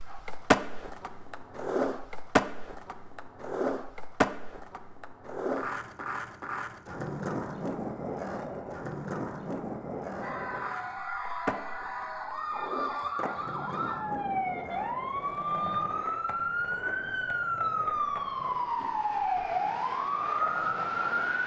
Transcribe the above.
(no speech)